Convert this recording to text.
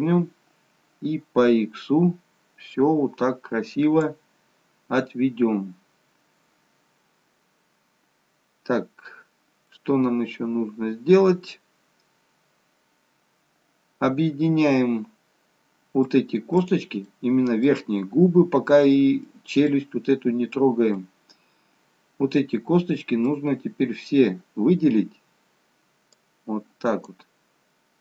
и по х все вот так красиво отведем. Так, что нам еще нужно сделать? Объединяем вот эти косточки, именно верхние губы, пока и челюсть вот эту не трогаем. Вот эти косточки нужно теперь все выделить. Вот так вот.